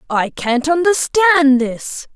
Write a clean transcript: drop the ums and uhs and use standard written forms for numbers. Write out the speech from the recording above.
I can't understand this.